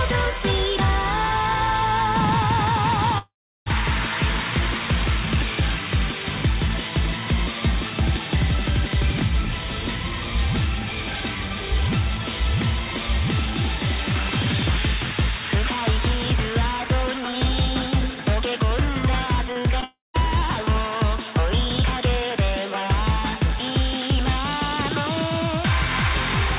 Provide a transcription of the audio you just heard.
(no speech)